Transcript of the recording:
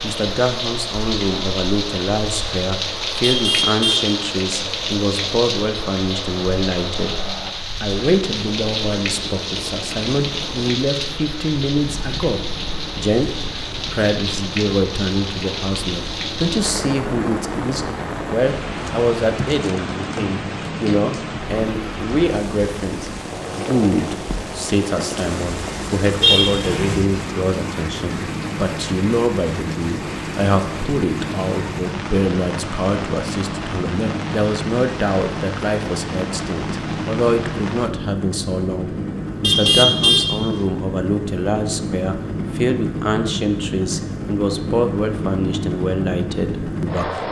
Mr. Gahou's own room overlooked a large square filled with ancient trees. It was both well furnished and well lighted. I waited below while we spoke with Sir Simon, who we left 15 minutes ago. Jane, cried Mrs. Gilroy, turning to the housemaid. Don't you see who it is? Well, I was at Eden with him, you know, and we are great friends. Good, said Sir Simon, who had followed the reading with close attention. But you know, by the way, I have put it out of Bernard's power to assist Colonel. There was no doubt that life was extinct, although it could not have been so long. Mr. Gahou's own room overlooked a large square filled with ancient trees and was both well furnished and well lighted.